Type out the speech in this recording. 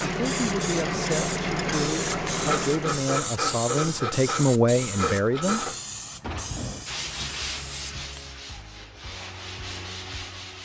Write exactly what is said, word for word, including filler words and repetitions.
think he would be upset to prove I gave a man a sovereign to take them away and bury them.